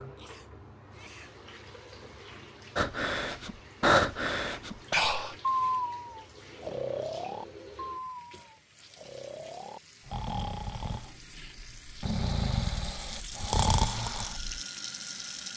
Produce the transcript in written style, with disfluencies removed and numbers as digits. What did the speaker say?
(no speech)